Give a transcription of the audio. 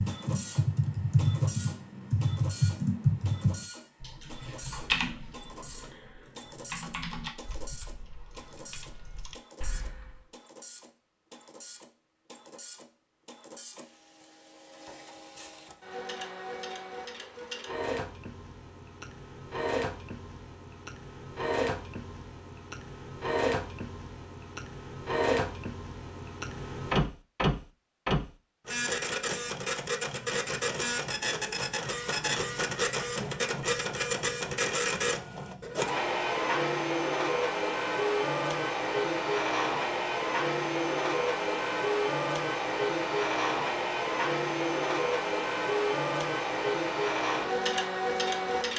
(no speech)